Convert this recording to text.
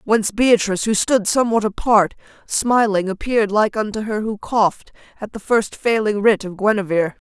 whence Beatrice, who stood somewhat apart, smiling, appeared like unto her who coughed at the first failing writ of Guinevere.